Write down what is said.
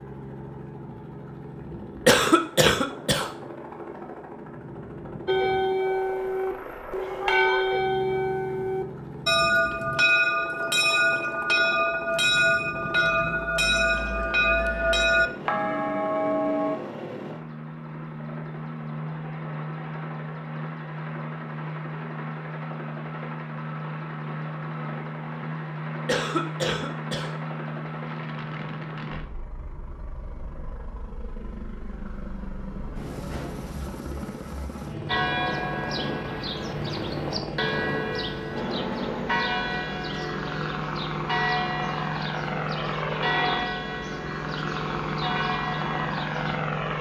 (no speech)